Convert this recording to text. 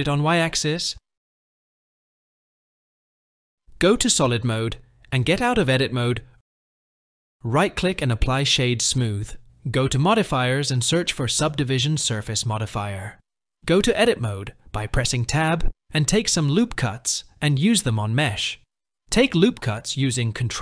on Y-axis. Go to Solid Mode and get out of Edit Mode. Right-click and apply Shade Smooth. Go to Modifiers and search for Subdivision Surface Modifier. Go to Edit Mode by pressing Tab and take some loop cuts and use them on Mesh. Take loop cuts using Ctrl